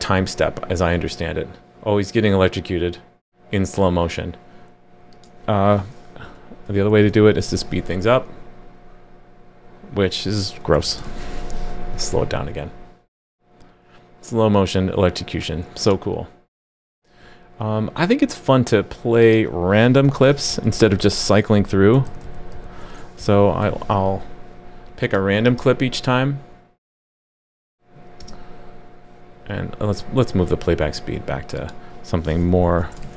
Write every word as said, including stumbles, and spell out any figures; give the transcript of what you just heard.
time step, as I understand it. Oh, he's getting electrocuted in slow motion. Uh, the other way to do it is to speed things up, which is gross. Slow it down again. Slow motion electrocution. So cool. Um, I think it's fun to play random clips instead of just cycling through. So I'll, I'll pick a random clip each time. And let's let's move the playback speed back to something more